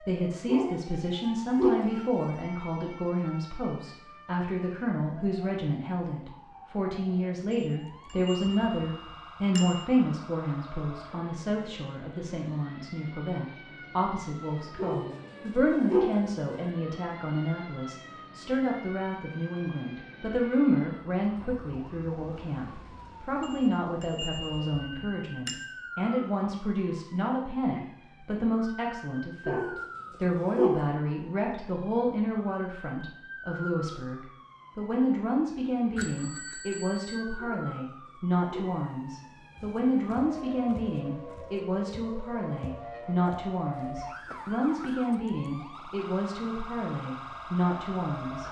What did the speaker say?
They had seized this position some time before and called it Gorham's Post, after the colonel whose regiment held it. 14 years later, there was another and more famous Gorham's Post on the south shore of the St. Lawrence near Quebec, opposite Wolfe's Cove. The burning of Canso and the attack on Annapolis stirred up the wrath of New England, but the rumor ran quickly through the whole camp, probably not without Pepperrell's own encouragement, and at once produced not a panic, but the most excellent effect. Their Royal Battery wrecked the whole inner waterfront of Louisbourg, but when the drums began beating, it was to a parley, not to arms. Drums began beating, it was to a parley, not to arms.